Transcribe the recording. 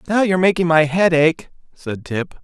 "Now you're making my head ache," said Tip.